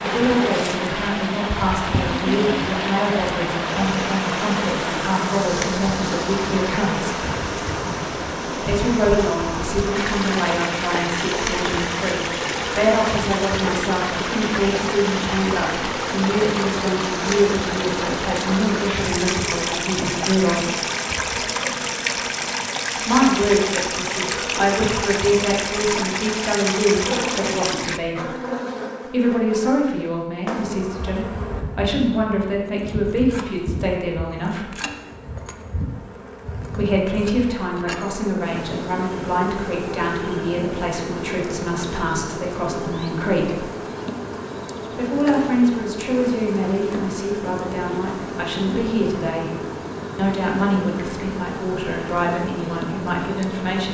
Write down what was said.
Innovations happen not past PhD, but nowadays in 2020, our goals and methods of weekly accounts. As we rode along, we seemed to come away on flying step 43. That officer like myself and any grad student turned up, we knew that he was going to really take a more visually mythical attempt to do us. My word, he said, I wish for a desert voice and a deep belly then, but it wasn't to be. Everybody is sorry for you, old man, he says to Jim. I shouldn't wonder if they'd make you a beef if you'd stayed there long enough. We had plenty of time by crossing a range and running the blind creek down to be near the place where the troops must pass as they crossed the main creek. If all our friends were as true as you, Maddie, I said, rather downright, I shouldn't be here today. No doubt money would be spent like water in bribing anyone who might give information